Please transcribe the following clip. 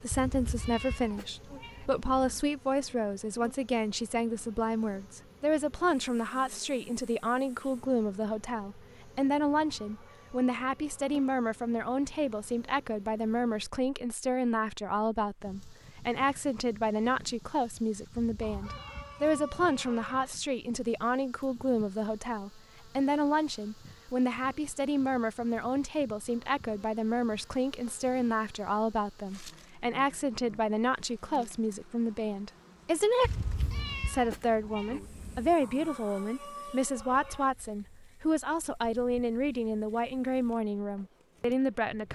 The sentence was never finished, but Paula's sweet voice rose as once again she sang the sublime words. There was a plunge from the hot street into the awning cool gloom of the hotel, and then a luncheon, when the happy, steady murmur from their own table seemed echoed by the murmurs clink and stir and laughter all about them, and accented by the not-too-close music from the band. There was a plunge from the hot street into the awning cool gloom of the hotel, and then a luncheon, when the happy, steady murmur from their own table seemed echoed by the murmurs clink and stir and laughter all about them, and accented by the not-too-close music from the band. "Isn't it?" said a third woman, a very beautiful woman, Mrs. Watts Watson, who was also idling and reading in the white and gray morning room, getting the bread in a